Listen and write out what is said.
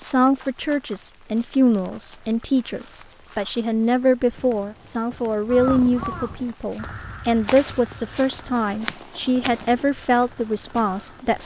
sung for churches and funerals and teachers, but she had never before sung for a really musical people. And this was the first time she had ever felt the response that